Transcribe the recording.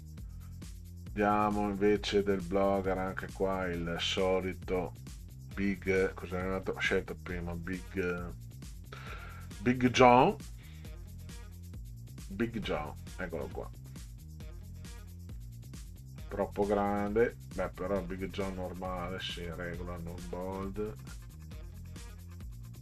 Vediamo invece del blogger, anche qua il solito Big, cosa è scelto prima? Big John, eccolo qua, troppo grande. Beh, però Big John normale, sì, regola non bold.